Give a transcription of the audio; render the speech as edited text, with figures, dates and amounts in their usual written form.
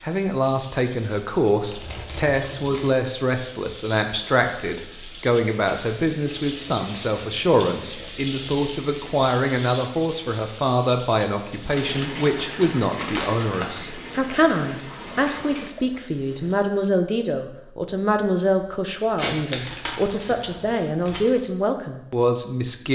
Having at last taken her course, Tess was less restless and abstracted, going about her business with some self-assurance, in the thought of acquiring another horse for her father by an occupation which would not be onerous. How can I? Ask me to speak for you to Mademoiselle Didot, or to Mademoiselle Cauchois even, or to such as they, and I'll do it and welcome, was misgiving